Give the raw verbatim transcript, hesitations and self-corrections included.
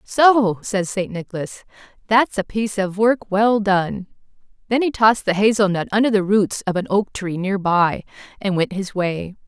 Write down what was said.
"So," says Saint Nicholas, "that's a piece of work well done." Then he tossed the hazelnut under the roots of an oak tree nearby and went his way.